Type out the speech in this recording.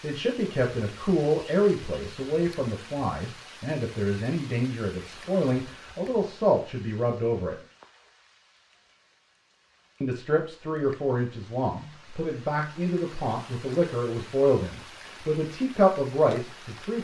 It should be kept in a cool, airy place away from the flies, and if there is any danger of it spoiling, a little salt should be rubbed over it. The strips 3 or 4 inches long. Put it back into the pot with the liquor it was boiled in. With a teacup of rice, the 3